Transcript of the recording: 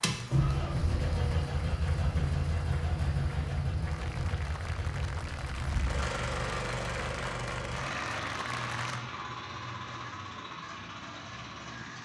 (no speech)